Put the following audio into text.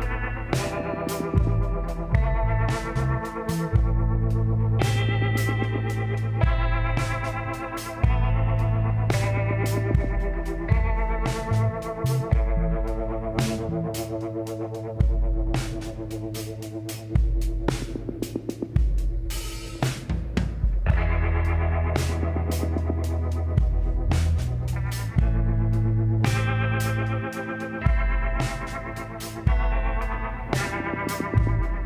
(no speech)